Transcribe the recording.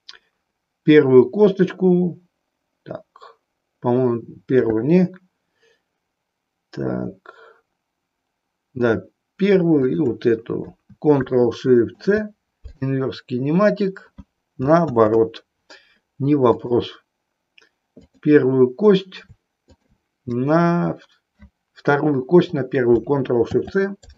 первую косточку. Так, по-моему, первую не. Так, да, первую и вот эту. Ctrl-Shift-C, инверс кинематик, наоборот. Не вопрос. Первую кость на вторую кость на первую, Ctrl-Shift-C,